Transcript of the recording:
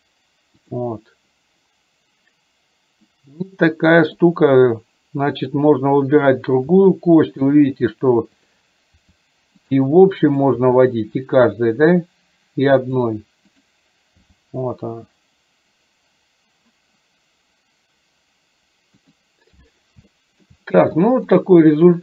Вот. Вот такая штука. Значит, можно выбирать другую кость. Вы видите, что и в общем можно вводить, и каждой, да? И одной. Вот она. Так, ну вот такой результат.